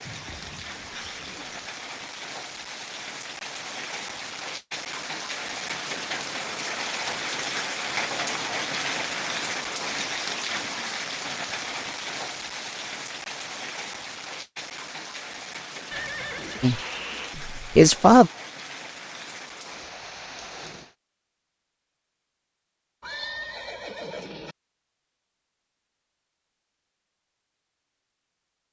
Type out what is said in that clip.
His father.